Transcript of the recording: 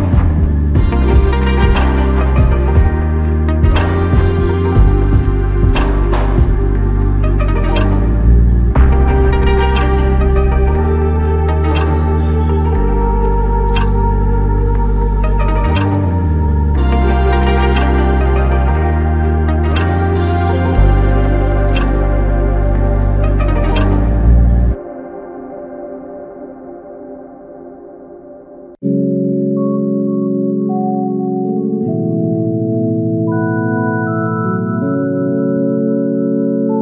(no speech)